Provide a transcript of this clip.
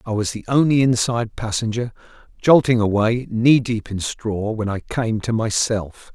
I was the only inside passenger, jolting away knee-deep in straw when I came to myself.